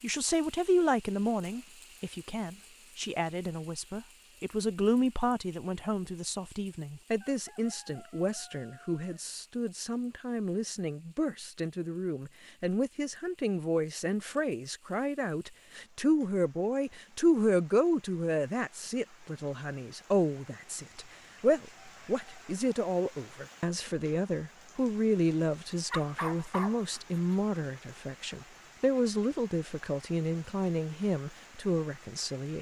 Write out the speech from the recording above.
You shall say whatever you like in the morning, if you can," she added in a whisper. It was a gloomy party that went home through the soft evening. At this instant, Western, who had stood some time listening, burst into the room, and with his hunting voice and phrase cried out, "To her, boy, to her, go to her, that's it, little honeys, oh, that's it. Well, what, is it all over?" As for the other, who really loved his daughter with the most immoderate affection, there was little difficulty in inclining him to a reconciliation.